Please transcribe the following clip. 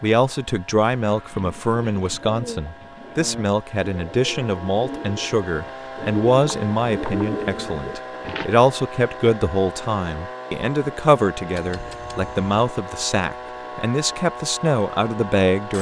We also took dry milk from a firm in Wisconsin. This milk had an addition of malt and sugar and was, in my opinion, excellent. It also kept good the whole time. The end of the cover together like the mouth of the sack, and this kept the snow out of the bag during